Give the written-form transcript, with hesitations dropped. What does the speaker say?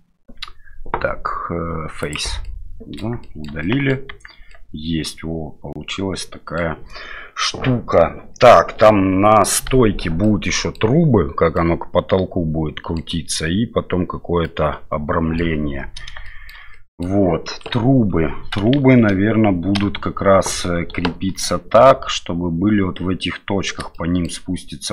Так, face. Удалили. Есть. О, получилась такая штука. Так, там на стойке будут еще трубы, как оно к потолку будет крутиться, и потом какое-то обрамление. Вот, трубы. Трубы, наверное, будут как раз крепиться так, чтобы были вот в этих точках, по ним спустится